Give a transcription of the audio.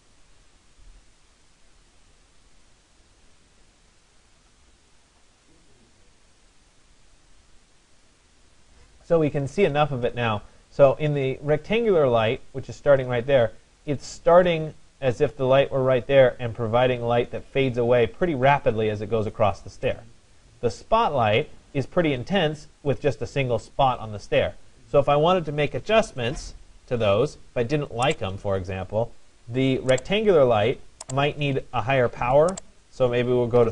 So we can see enough of it now. So in the rectangular light, which is starting right there, it's starting as if the light were right there and providing light that fades away pretty rapidly as it goes across the stair. The spotlight is pretty intense with just a single spot on the stair. So if I wanted to make adjustments to those, if I didn't like them, for example, the rectangular light might need a higher power. So maybe we'll go to